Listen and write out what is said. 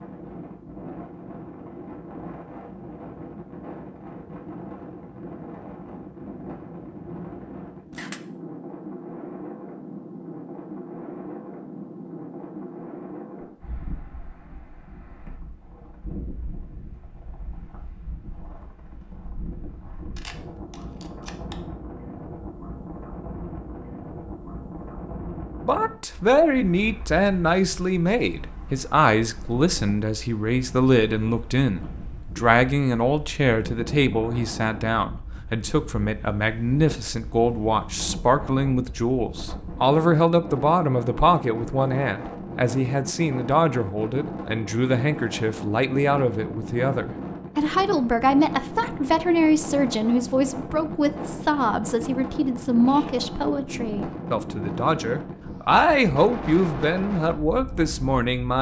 But very neat and nicely made. His eyes glistened as he raised the lid and looked in. Dragging an old chair to the table, he sat down, and took from it a magnificent gold watch sparkling with jewels. Oliver held up the bottom of the pocket with one hand, as he had seen the Dodger hold it, and drew the handkerchief lightly out of it with the other. At Heidelberg, I met a fat veterinary surgeon whose voice broke with sobs as he repeated some mawkish poetry. To the Dodger, I hope you've been at work this morning, my